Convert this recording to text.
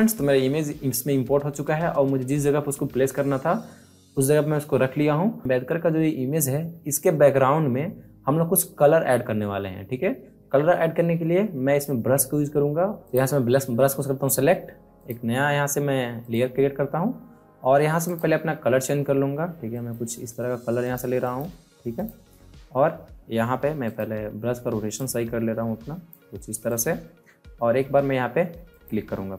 तो मेरा इमेज इसमें इंपोर्ट हो चुका है और मुझे जिस जगह पर उसको प्लेस करना था उस जगह पर मैं उसको रख लिया हूँ। अम्बेडकर का जो ये इमेज है इसके बैकग्राउंड में हम लोग कुछ कलर ऐड करने वाले हैं, ठीक है। कलर ऐड करने के लिए मैं इसमें ब्रश को यूज करूंगा। तो यहाँ से मैं ब्रश को करता हूँ सेलेक्ट, एक नया यहाँ से मैं लेयर क्रिएट करता हूँ और यहाँ से मैं पहले अपना कलर चेंज कर लूँगा, ठीक है। मैं कुछ इस तरह का कलर यहाँ से ले रहा हूँ, ठीक है। और यहाँ पे मैं पहले ब्रश का रोटेशन सही कर ले रहा हूँ अपना कुछ इस तरह से और एक बार मैं यहाँ पे क्लिक करूँगा